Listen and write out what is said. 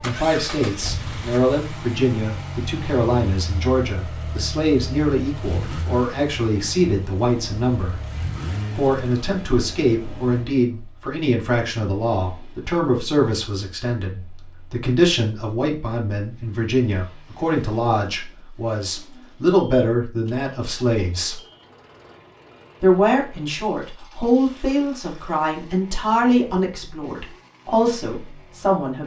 In 5 States, Maryland, Virginia, the 2 Carolinas, and Georgia, the slaves nearly equaled, or actually exceeded, the whites in number. For an attempt to escape, or indeed for any infraction of the law, the term of service was extended. The condition of white bondmen in Virginia, according to Lodge, was "little better than that of slaves." There were, in short, whole fields of crime entirely unexplored. Also, someone had